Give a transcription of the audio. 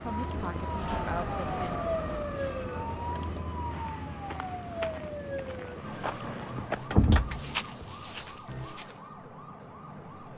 From his pocket, he drew out the pin.